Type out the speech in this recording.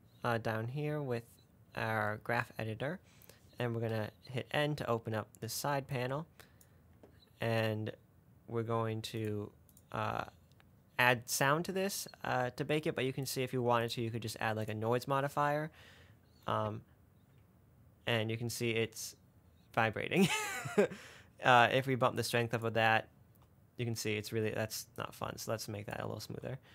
down here with our graph editor, and we're going to hit N to open up the side panel, and we're going to add sound to this to bake it, but you can see if you wanted to, you could just add like a noise modifier, and you can see it's vibrating. If we bump the strength up with that, you can see it's really, that's not fun, so let's make that a little smoother.